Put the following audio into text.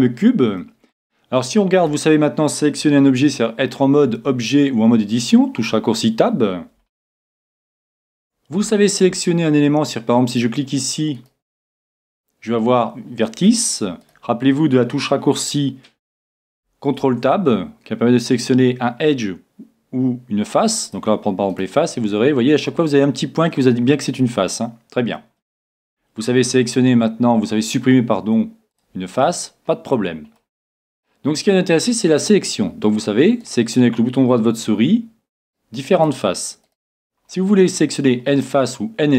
cube. Alors si on regarde, vous savez maintenant sélectionner un objet, c'est être en mode objet ou en mode édition, touche raccourci Tab. Vous savez sélectionner un élément, par exemple si je clique ici, je vais avoir vertice. Rappelez-vous de la touche raccourci CTRL Tab, qui permet de sélectionner un edge ou une face. Donc là on va prendre par exemple les faces et vous aurez, vous voyez, à chaque fois vous avez un petit point qui vous indique bien que c'est une face. Très bien. Vous savez sélectionner maintenant, vous savez supprimer, pardon, une face, pas de problème. Donc ce qui est intéressant, c'est la sélection. Donc vous savez, sélectionner avec le bouton droit de votre souris différentes faces. Si vous voulez sélectionner N face ou N